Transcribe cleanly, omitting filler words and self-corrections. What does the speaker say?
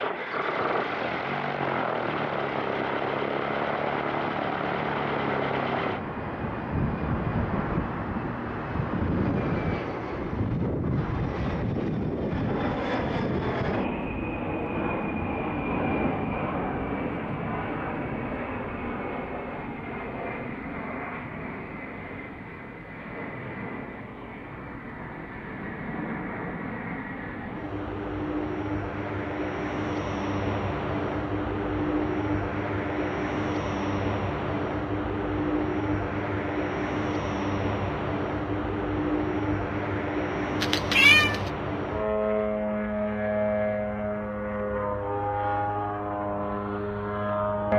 (no speech)